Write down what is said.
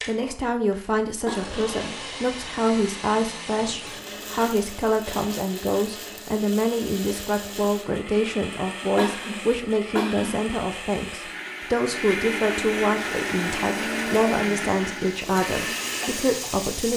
The next time you find such a person, note how his eyes flash, how his color comes and goes, and the many indescribable gradations of voice which make him the center of things. Those who differ too widely in type never understand each other. Equal opportunity.